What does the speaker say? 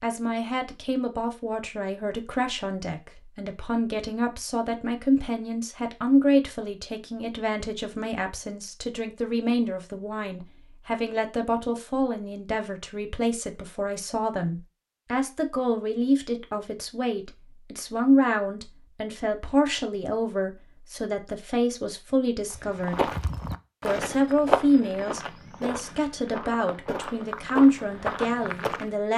As my head came above water, I heard a crash on deck, and upon getting up saw that my companions had ungratefully taken advantage of my absence to drink the remainder of the wine, having let the bottle fall in the endeavour to replace it before I saw them. As the gull relieved it of its weight, it swung round and fell partially over, so that the face was fully discovered, where several females lay scattered about between the counter and the galley, and the